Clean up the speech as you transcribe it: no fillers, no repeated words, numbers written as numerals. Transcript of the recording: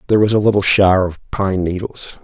there was a little shower of pine needles.